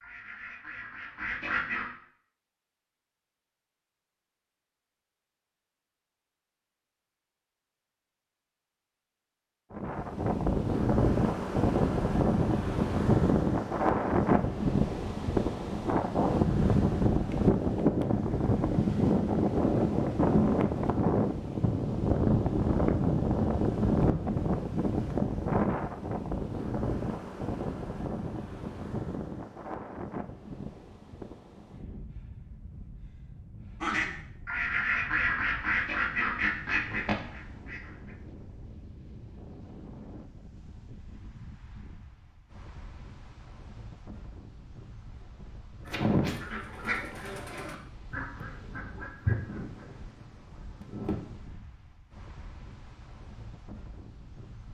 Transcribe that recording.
(no speech)